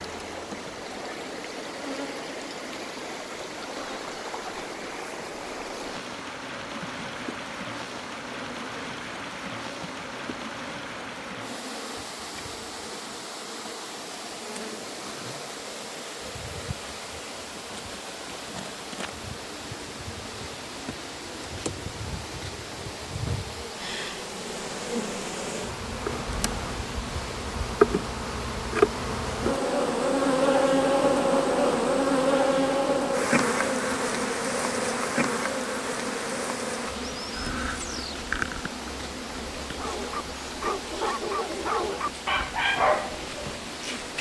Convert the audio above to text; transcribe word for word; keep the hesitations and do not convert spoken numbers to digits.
(no speech)